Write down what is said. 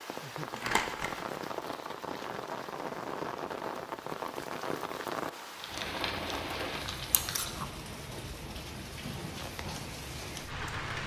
(no speech)